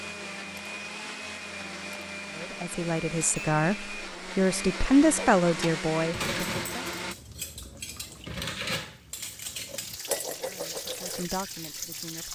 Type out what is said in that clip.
As he lighted his cigar. You're a stupendous fellow, dear boy. Some documents between your